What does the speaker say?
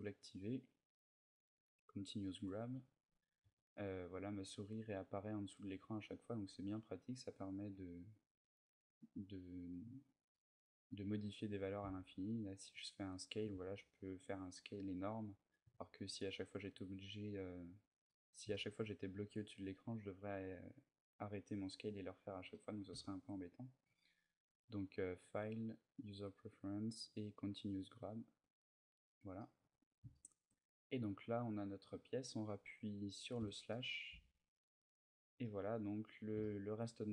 faut l'activer. Continuous Grab. Voilà, ma souris réapparaît en dessous de l'écran à chaque fois, donc c'est bien pratique, ça permet de modifier des valeurs à l'infini. Là, si je fais un scale, voilà, je peux faire un scale énorme, alors que si à chaque fois j'étais si à chaque fois j'étais bloqué au-dessus de l'écran, je devrais arrêter mon scale et le refaire à chaque fois, donc ce serait un peu embêtant. Donc File, User Preference et Continuous Grab. Voilà. Et donc là, on a notre pièce, on rappuie sur le slash, et voilà, donc le reste de